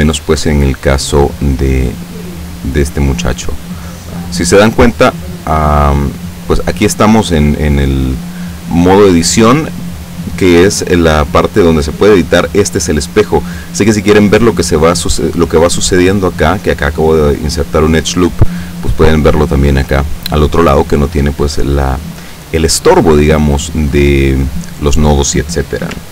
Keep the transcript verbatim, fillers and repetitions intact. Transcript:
menos pues en el caso de, de este muchacho. Si se dan cuenta, um, pues aquí estamos en, en el modo edición, que es la parte donde se puede editar. Este es el espejo, así que si quieren ver lo que se va lo que va sucediendo acá, que acá acabo de insertar un edge loop, pues pueden verlo también acá al otro lado, que no tiene pues la, el estorbo, digamos, de los nodos y etcétera.